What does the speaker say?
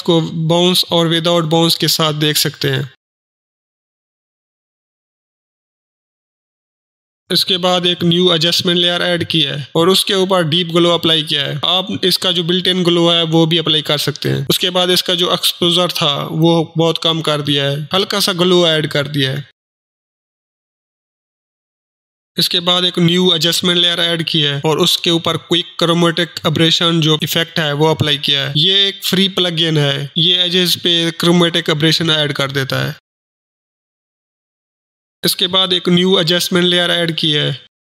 को बाउंस और without bounce के साथ देख सकते हैं। इसके बाद एक न्यू एडजस्टमेंट लेयर ऐड किया है और उसके ऊपर डीप ग्लो अप्लाई किया है। आप इसका जो बिल्ट इन ग्लो है वो भी अप्लाई कर सकते हैं। उसके बाद इसका जो एक्सपोजर था वो बहुत कम कर दिया है, हल्का सा ग्लो ऐड कर दिया है। इसके बाद एक न्यू एडजस्टमेंट लेयर ऐड किया है और उसके ऊपर क्विक क्रोमेटिक एब्रेशन जो इफेक्ट है वो अप्लाई किया है। ये एक फ्री प्लगइन है, ये एजेस पे क्रोमेटिक एब्रेशन ऐड कर देता है। इसके बाद एक न्यू एडजस्टमेंट लेयर ऐड किया है